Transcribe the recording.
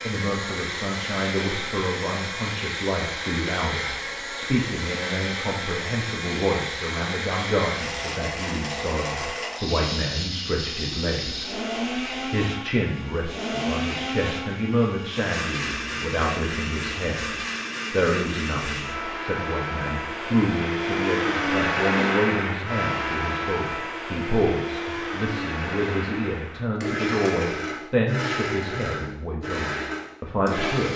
In the merciless sunshine, the whisper of unconscious life grew louder, speaking in an incomprehensible voice around the gum darkness of that huge sorrow. The white man stretched his legs. His chin rested upon his chest, and he murmured sadly, without lifting his head, "There is nothing," said the white man, moving to the edge of the platform and waving his hand to his boat. He paused, listened with his ear turned to the doorway, then shook his head and went on. A 5 stood